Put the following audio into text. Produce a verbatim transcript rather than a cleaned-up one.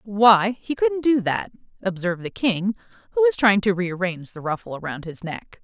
Why, he couldn't do that, observed the king, who was trying to rearrange the ruffle around his neck.